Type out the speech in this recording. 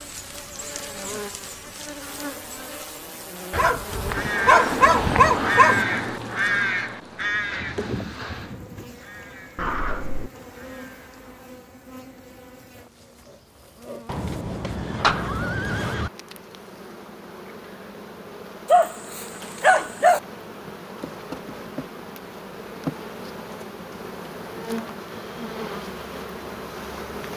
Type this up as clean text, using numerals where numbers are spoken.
(no speech)